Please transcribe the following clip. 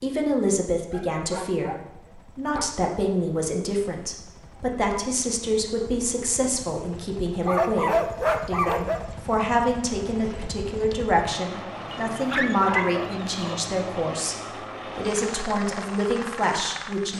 Even Elizabeth began to fear, not that Bingley was indifferent, but that his sisters would be successful in keeping him away, for having taken a particular direction, nothing can moderate and change their course. It is a torrent of living flesh which